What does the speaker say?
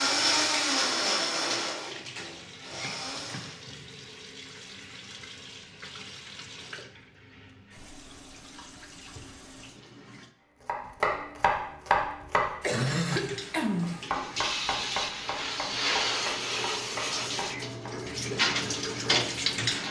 (no speech)